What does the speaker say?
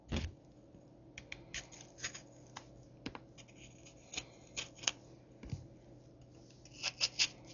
(no speech)